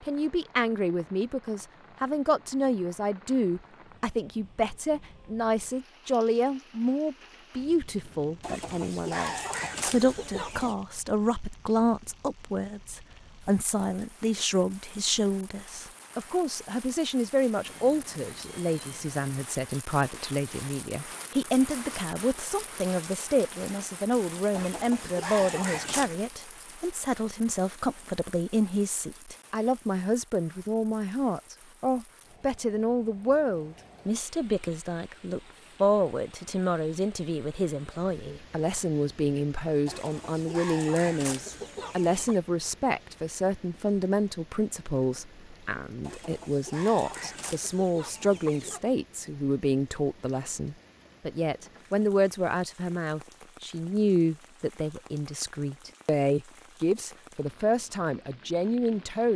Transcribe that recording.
Can you be angry with me because, having got to know you as I do, I think you better, nicer, jollier, more beautiful than anyone else? The doctor cast a rapid glance upwards and silently shrugged his shoulders. Of course, her position is very much altered, Lady Susanna had said in private to Lady Amelia. He entered the cab with something of the stateliness of an old Roman emperor boarding his chariot, and settled himself comfortably in his seat. I love my husband with all my heart. Oh, better than all the world. Mr. Bickersdyke looked forward to tomorrow's interview with his employee. A lesson was being imposed on unwilling learners, a lesson of respect for certain fundamental principles, and it was not the small struggling states who were being taught the lesson. But yet, when the words were out of her mouth, she knew that they were indiscreet. They gives, for the first time, a genuine tone